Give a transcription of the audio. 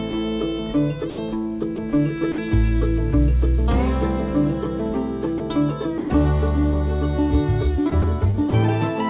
(no speech)